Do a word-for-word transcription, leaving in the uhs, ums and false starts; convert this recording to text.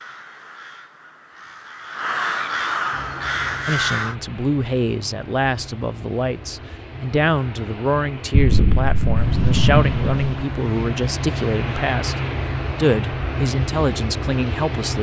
vanishing into blue haze at last above the lights, and down to the roaring tiers of platforms and the shouting, running people who were gesticulating past, stood his intelligence clinging helplessly